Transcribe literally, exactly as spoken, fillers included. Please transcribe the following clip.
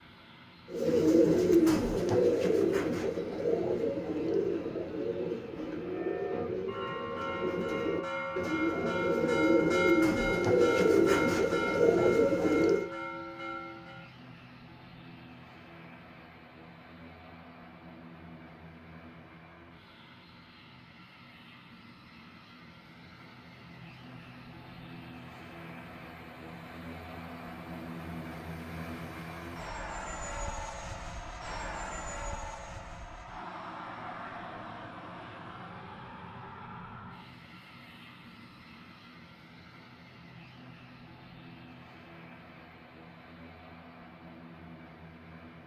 (no speech)